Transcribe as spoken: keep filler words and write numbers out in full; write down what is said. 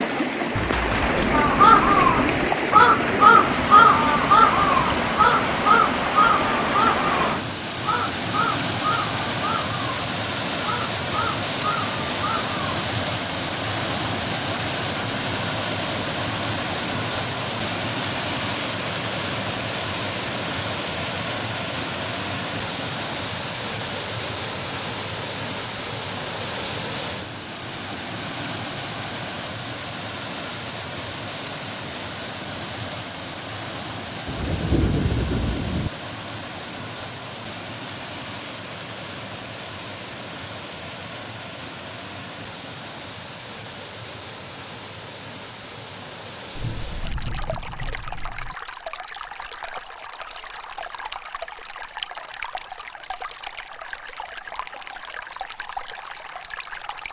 (no speech)